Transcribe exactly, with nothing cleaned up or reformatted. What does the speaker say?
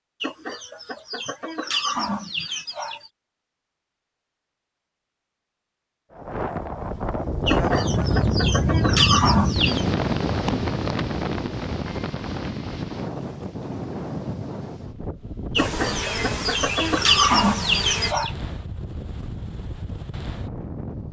(no speech)